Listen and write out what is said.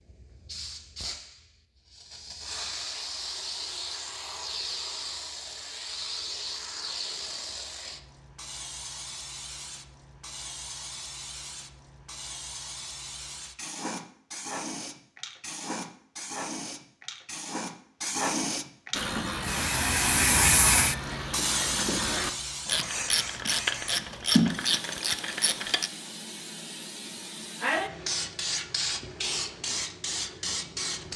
(no speech)